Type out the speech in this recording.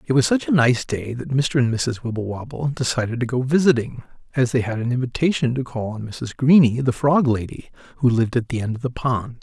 It was such a nice day that Mr. and Mrs. Wibblewobble decided to go visiting, as they had an invitation to call on Mrs. Greenie, the frog lady, who lived at the end of the pond.